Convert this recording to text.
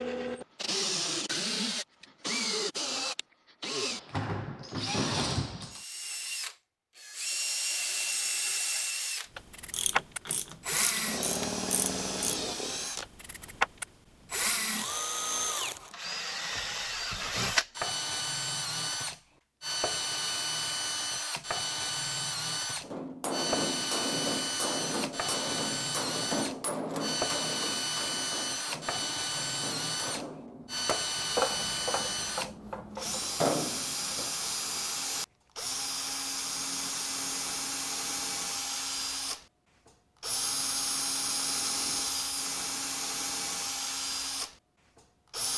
(no speech)